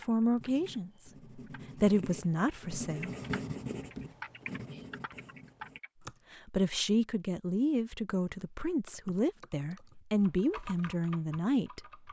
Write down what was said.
former occasions, that it was not for sale. But if she could get leave to go to the prince who lived there and be with him during the night,